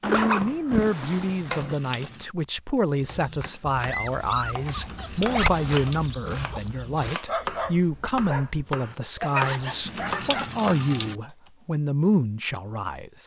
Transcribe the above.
The meaner beauties of the night, which poorly satisfy our eyes, more by your number than your light, you common people of the skies, what are you when the moon shall rise?